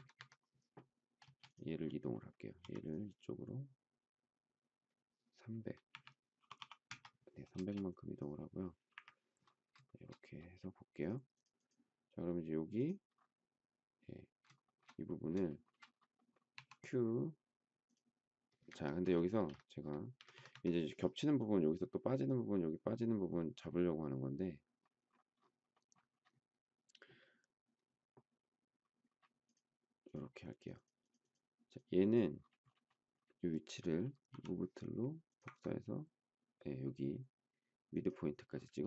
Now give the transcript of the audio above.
얘를 이동을 할게요. 얘를 이쪽으로 300. 네, 300만큼 이동을 하고요. 이렇게 해서 볼게요. 자, 그러면 이제 여기 이 부분을 Q. 자, 근데 여기서 제가 이제 겹치는 부분, 여기서 또 빠지는 부분, 여기 빠지는 부분 잡으려고 하는 건데, 이렇게 할게요. 자, 얘는 이 위치를 무브 툴로 복사해서 여기 미드 포인트까지 찍어